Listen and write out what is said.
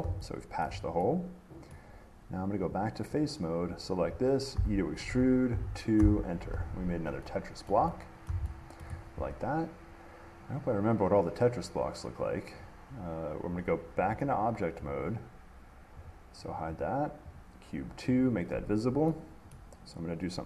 So we've patched the hole. Now I'm going to go back to face mode, select this, E to extrude, 2, enter. We made another Tetris block, like that. I hope I remember what all the Tetris blocks look like. We're going to go back into object mode, so hide that. Cube 2, make that visible. So I'm going to do something